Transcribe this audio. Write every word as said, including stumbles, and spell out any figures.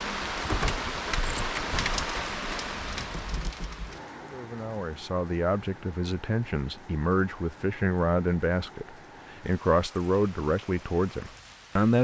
An hour saw the object of his attentions emerge with fishing rod and basket, and cross the road directly towards him. On that